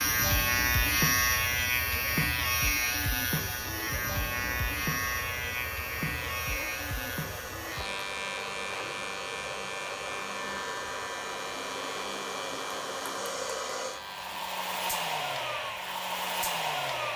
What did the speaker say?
(no speech)